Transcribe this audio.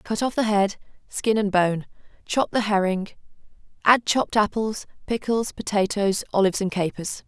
Cut off the head, skin and bone. Chop the herring. Add chopped apples, pickles, potatoes, olives and capers.